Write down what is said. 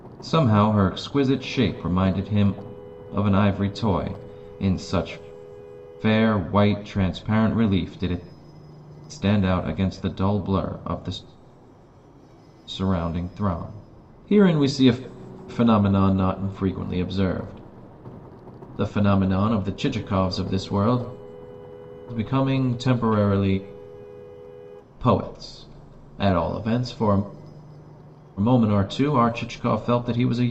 Somehow her exquisite shape reminded him of an ivory toy. In such fair, white, transparent relief did it stand out against the dull blur of the surrounding throng. Herein we see a phenomenon not infrequently observed. The phenomenon of the Chichakovs of this world is becoming temporarily poets. At all events, for a moment or two, our Chichikov felt that he was a